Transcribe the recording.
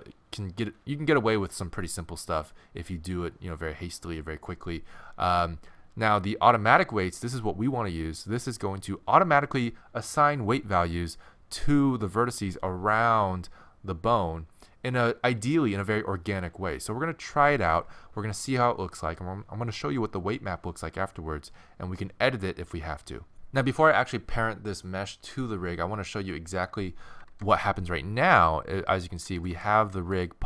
you can get away with some pretty simple stuff if you do it, very hastily or very quickly. Now the automatic weights, this is what we want to use. This is going to automatically assign weight values to the vertices around the bone ideally in a very organic way. So we're going to try it out. We're going to see how it looks like. I'm going to show you what the weight map looks like afterwards, and we can edit it if we have to. Now before I actually parent this mesh to the rig, I want to show you exactly what happens right now. As you can see, we have the rig